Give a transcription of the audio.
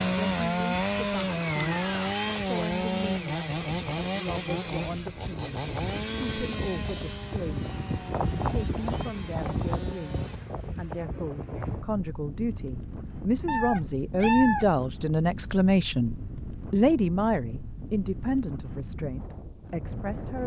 Represents the past, showing the meaning. Lovers go on the quest, seeking over the strange, taking from them their rings and their hopes of conjugal duty. Mrs. Romsey only indulged in an exclamation. Lady Myrie, independent of restraint, expressed her